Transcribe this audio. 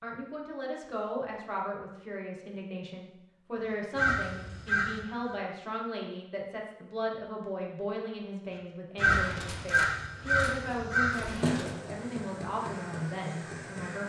Aren't you going to let us go? Asked Robert with furious indignation. For there is something in being held by a strong lady that sets the blood of a boy boiling in his veins with anger and despair. I feel as if I was going to have everything worked awfully hard then. Remember,